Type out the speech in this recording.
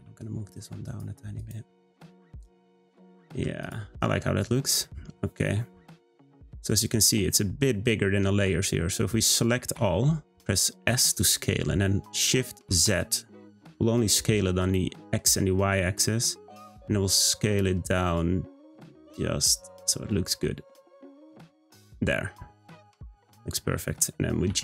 I'm gonna move this one down a tiny bit. Yeah, I like how that looks. Okay. So as you can see, it's a bit bigger than the layers here. So if we select all, press S to scale, and then Shift Z will only scale it on the X and the Y axis, and it will scale it down just so it looks good. There. Looks perfect. And then we